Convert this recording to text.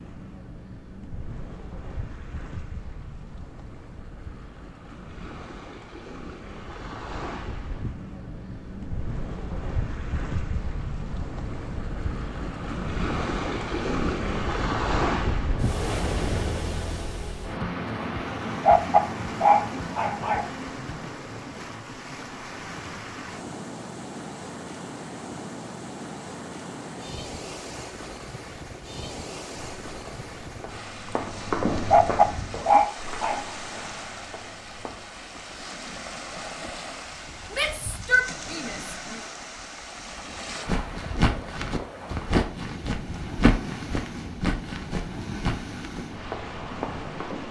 (no speech)